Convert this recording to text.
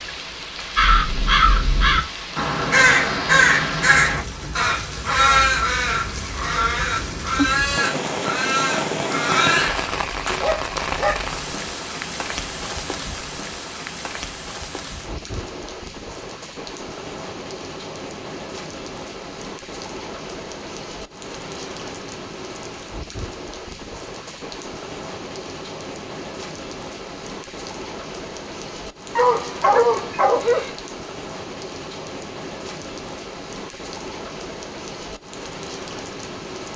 (no speech)